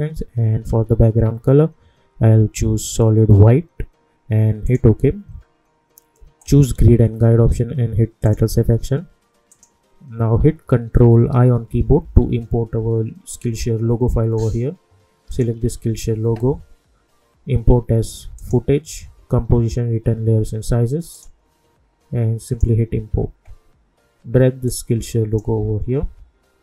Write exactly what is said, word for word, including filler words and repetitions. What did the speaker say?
And for the background color, I'll choose solid white and hit OK. Choose grid and guide option and hit title safe action. Now hit Control I on keyboard to import our Skillshare logo file over here. Select the Skillshare logo, import as footage, composition, return layers and sizes, and simply hit import. Drag the Skillshare logo over here